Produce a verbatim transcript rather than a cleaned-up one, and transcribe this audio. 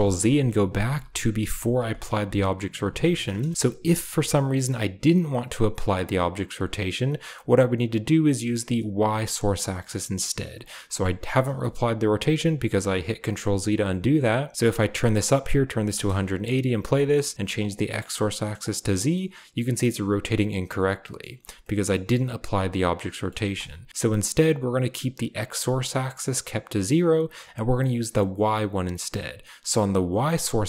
Z and go back to before I applied the object's rotation. So if for some reason I didn't want to apply the object's rotation, what I would need to do is use the Y source axis instead. So I haven't applied the rotation because I hit Control Z to undo that. So if I turn this up here, turn this to one hundred eighty and play this and change the X source axis to Z, you can see it's rotating incorrectly because I didn't apply the object's rotation. So instead, we're going to keep the X source axis kept to zero and we're going to use the Y one instead. So on the Y source